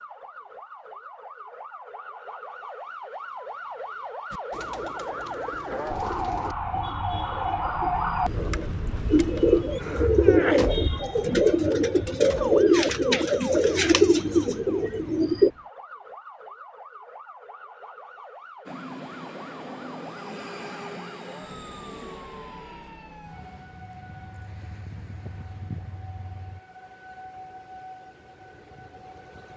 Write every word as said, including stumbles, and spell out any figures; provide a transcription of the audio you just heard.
(no speech)